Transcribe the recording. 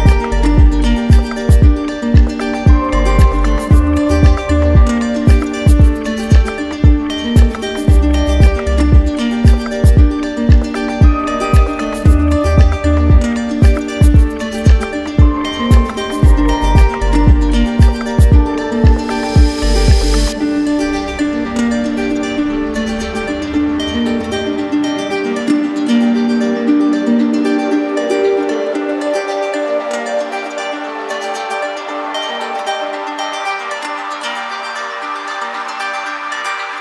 (no speech)